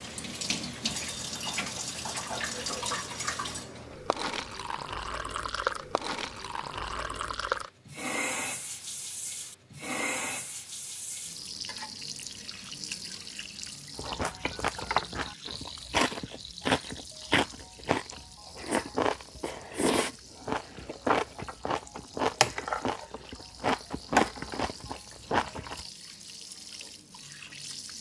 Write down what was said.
(no speech)